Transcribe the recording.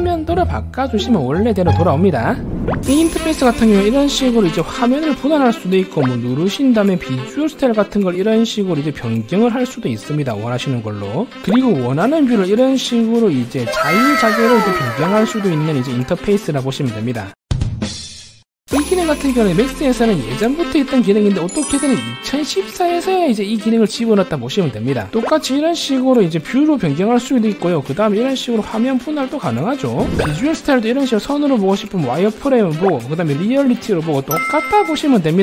화면도를 바꿔주시면 원래대로 돌아옵니다. 이 인터페이스 같은 경우에 이런 식으로 이제 화면을 분할할 수도 있고, 뭐 누르신 다음에 비주얼 스타일 같은 걸 이런 식으로 이제 변경을 할 수도 있습니다. 원하시는 걸로. 그리고 원하는 뷰를 이런 식으로 이제 자유자재로 이제 변경할 수도 있는 이제 인터페이스라 보시면 됩니다. 이 기능 같은 경우는 맥스에서는 예전부터 있던 기능인데 어떻게든 2014에서야 이제 이 기능을 집어넣었다 보시면 됩니다. 똑같이 이런 식으로 이제 뷰로 변경할 수도 있고요. 그 다음에 이런 식으로 화면 분할도 가능하죠. 비주얼 스타일도 이런 식으로 선으로 보고 싶으면 와이어프레임을 보고, 그 다음에 리얼리티로 보고 똑같다 보시면 됩니다.